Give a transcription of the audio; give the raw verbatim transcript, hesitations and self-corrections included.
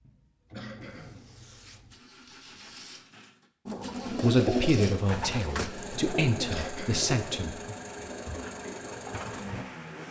Was at the period of our tale to enter the sanctum.